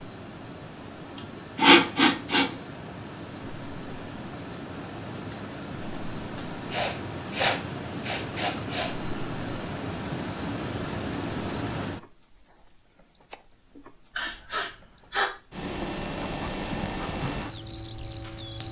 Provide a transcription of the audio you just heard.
(no speech)